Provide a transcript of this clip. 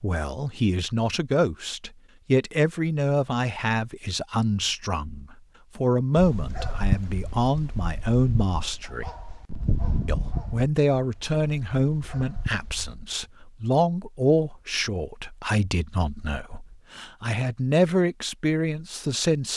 Well, he is not a ghost, yet every nerve I have is unstrung. For a moment I am beyond my own mastery. When they are returning home from an absence, long or short, I did not know. I had never experienced the sensation